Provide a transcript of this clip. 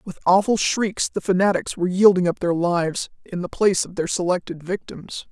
With awful shrieks, the fanatics were yielding up their lives in the place of their selected victims.